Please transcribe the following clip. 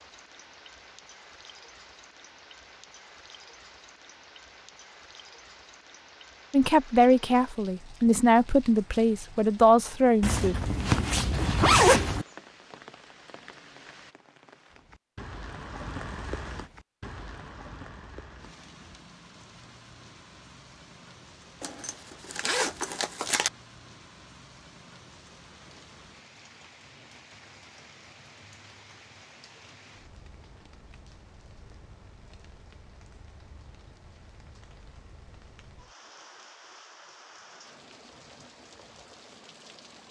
Been kept very carefully and is now put in the place where the doll's throne stood.